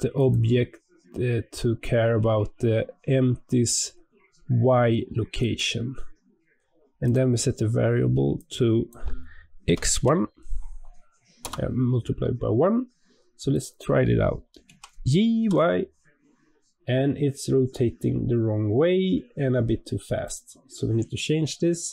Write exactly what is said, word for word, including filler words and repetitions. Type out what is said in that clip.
the object uh, to care about the empties y location. And then we set the variable to x one uh, multiplied by one. So let's try it out. Gy, and it's rotating the wrong way and a bit too fast. So we need to change this.